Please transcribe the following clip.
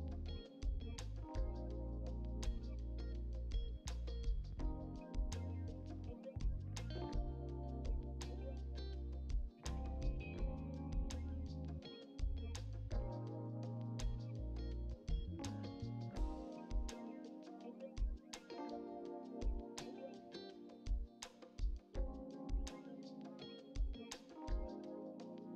(no speech)